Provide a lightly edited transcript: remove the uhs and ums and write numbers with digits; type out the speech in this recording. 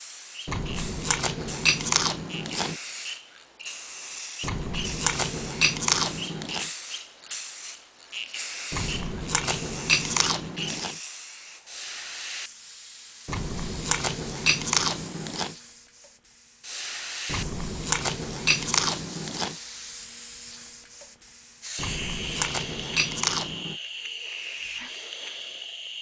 (no speech)